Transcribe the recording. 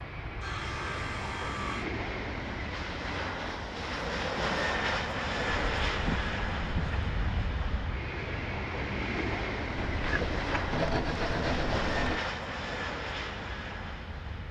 (no speech)